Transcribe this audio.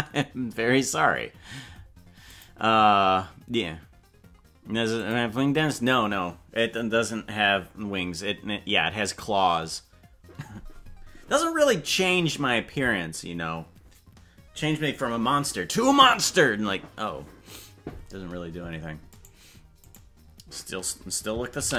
I'm very sorry. Yeah. Does it have wing dents? No. It doesn't have wings. It has claws. Doesn't really change my appearance, you know. Change me from a monster to a monster! And like, oh. Doesn't really do anything. Still look the same.